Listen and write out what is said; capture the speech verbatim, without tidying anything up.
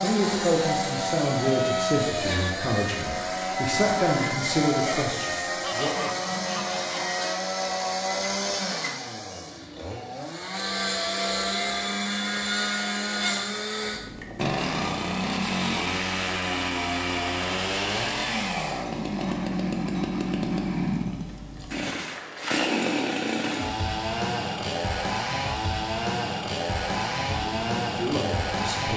Having his focus on sound words of sympathy and encouragement, he sat down to consider the question, what is love?